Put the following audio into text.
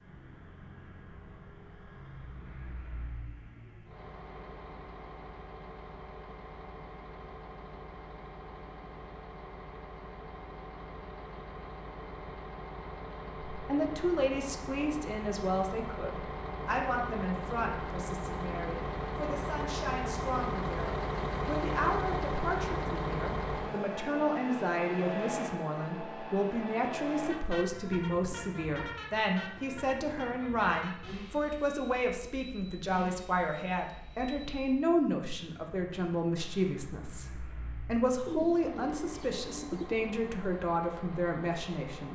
And the two ladies squeezed in as well as they could. "I want them in front," persisted Mary, "for the sun shines stronger there." When the hour of departure drew near, the maternal anxiety of Mrs. Morland will be naturally supposed to be most severe. Then he said to her in rhyme, for it was a way of speaking the jolly Squire had, entertained no notion of their general mischievousness, and was wholly unsuspicious of danger to her daughter from their machinations.